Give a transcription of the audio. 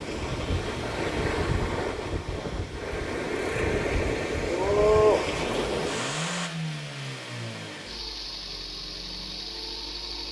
(no speech)